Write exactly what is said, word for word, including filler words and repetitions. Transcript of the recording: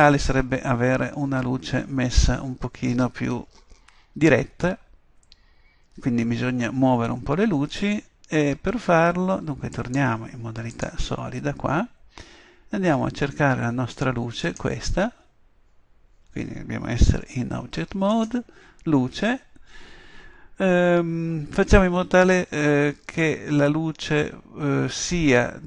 L'ideale sarebbe avere una luce messa un pochino più diretta, quindi bisogna muovere un po' le luci, e per farlo, dunque torniamo in modalità solida qua, andiamo a cercare la nostra luce, questa, quindi dobbiamo essere in Object Mode, luce, ehm, facciamo in modo tale eh, che la luce eh, sia